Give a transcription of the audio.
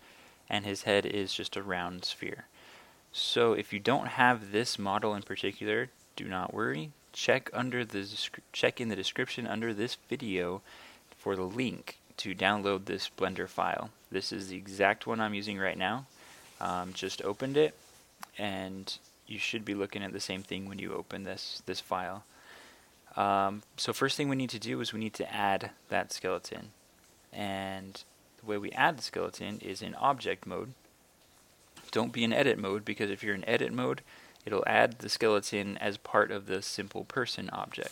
and his head is just a round sphere. So if you don't have this model in particular, do not worry. Check in the description under this video for the link to download this Blender file. This is the exact one I'm using right now. Just opened it, and you should be looking at the same thing when you open this file. So first thing we need to do is we need to add that skeleton, and the way we add the skeleton is in object mode. Don't be in edit mode, because if you're in edit mode, it'll add the skeleton as part of the simple person object.